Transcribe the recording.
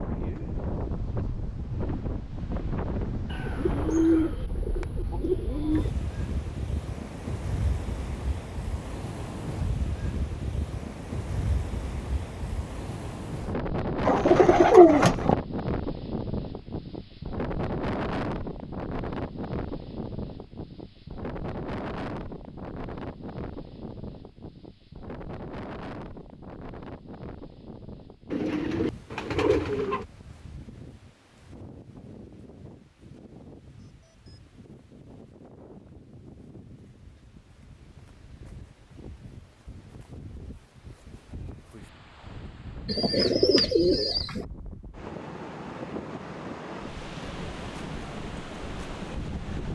(no speech)